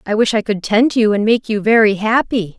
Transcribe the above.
I wish I could tend you and make you very happy.